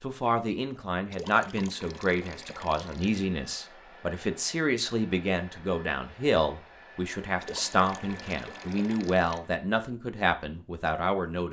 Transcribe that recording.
So far the incline had not been so great as to cause uneasiness, but if it seriously began to go downhill, we should have to stop and camp, and we knew well that nothing could happen without our notice.